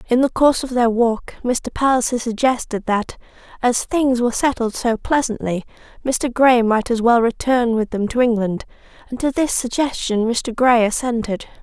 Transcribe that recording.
In the course of their walk, Mr. Palliser suggested that, as things were settled so pleasantly, Mr. Gray might as well return with them to England, and to this suggestion Mr. Gray assented.